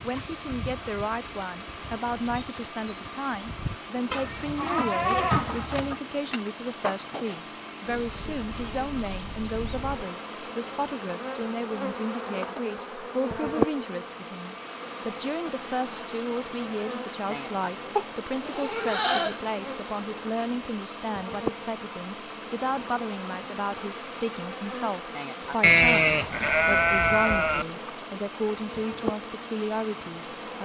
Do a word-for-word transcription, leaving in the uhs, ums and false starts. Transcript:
When he can get the right one about ninety percent of the time, then take three new words, returning occasionally to the first three. Very soon his own name and those of others, with photographs to enable him to indicate which, will prove of interest to him. But during the first two or three years of the child's life, the principal stress should be placed upon his learning to understand what is said to him without bothering much about his speaking himself. Quite fine, but resignedly, and according to each one's peculiarity,